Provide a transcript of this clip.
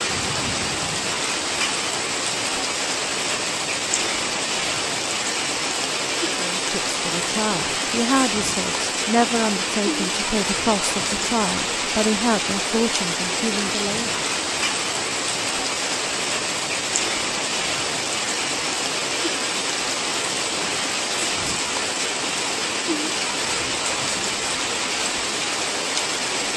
He had, he said, never undertaken to pay the cost of the trial, but he had no fortune in giving the labour.